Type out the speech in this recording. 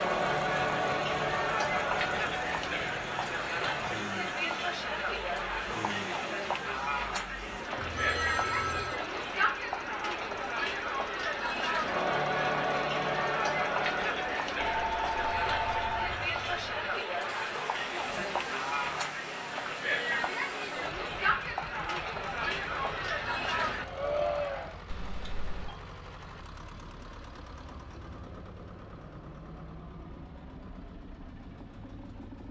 (no speech)